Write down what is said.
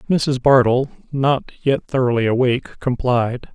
Mrs. Bartle, not yet thoroughly awake, complied.